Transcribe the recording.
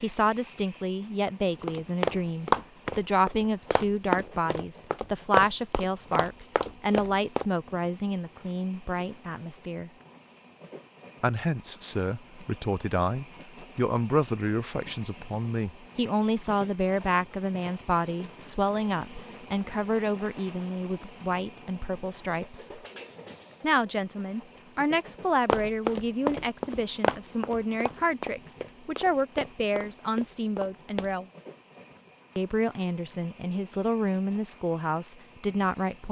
He saw distinctly, yet vaguely as in a dream, the dropping of 2 dark bodies, the flash of pale sparks, and a light smoke rising in the clean, bright atmosphere. "And hence, sir," retorted I, "your unbrotherly reflections upon me." He only saw the bare back of a man's body, swelling up, and covered over evenly with white and purple stripes. Now, gentlemen, our next collaborator will give you an exhibition of some ordinary card tricks, which are worked at fairs, on steamboats, and railways. Gabriel Andersen, in his little room in the schoolhouse, did not write